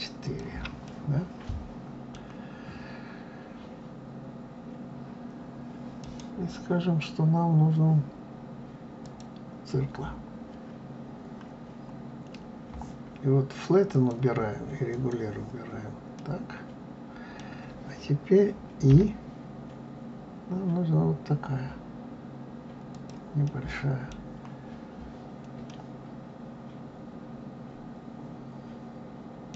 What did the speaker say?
4. Да? И скажем, что нам нужен циркла. И вот flatten убираем и регулер убираем. Так. А теперь и нам нужна вот такая небольшая.